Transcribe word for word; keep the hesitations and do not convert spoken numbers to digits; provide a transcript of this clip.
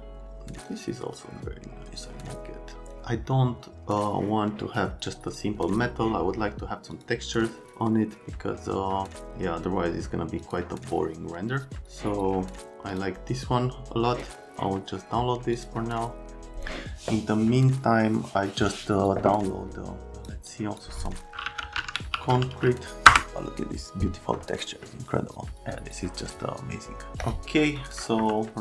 This is also very nice, I like it. I don't uh, want to have just a simple metal, I would like to have some textures on it, because uh, yeah, otherwise it's gonna be quite a boring render. So I like this one a lot. I will just download this for now. In the meantime, I just uh, download, uh, let's see, also some concrete. Oh, look at this beautiful texture, it's incredible. Yeah, this is just uh, amazing. Okay, so